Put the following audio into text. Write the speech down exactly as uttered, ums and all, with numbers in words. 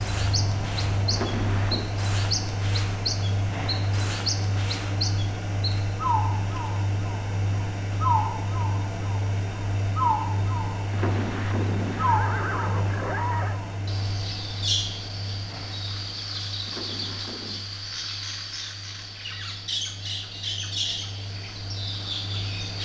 (no speech)